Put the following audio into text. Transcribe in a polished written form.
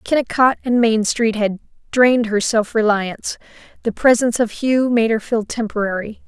Kennicott and Main Street had drained her self-reliance. The presence of Hugh made her feel temporary.